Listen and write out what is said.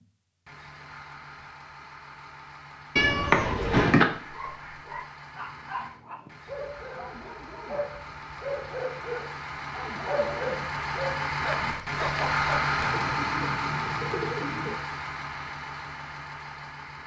(no speech)